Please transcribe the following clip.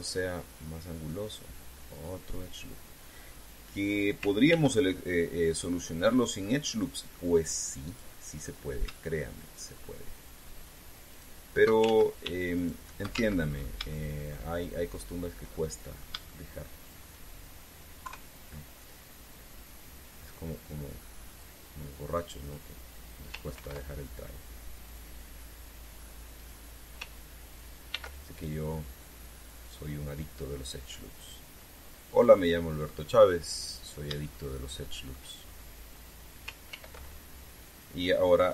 sea más anguloso. Otro edge loop. ¿Que podríamos solucionarlo sin edge loops? Pues sí se puede, créanme, se puede. Pero entiéndame, hay costumbres que cuesta dejar. Es como los borrachos, ¿no? Que les cuesta dejar el trago. Así que yo soy un adicto de los edge loops. Hola, me llamo Alberto Chávez, soy adicto de los edge loops. Y ahora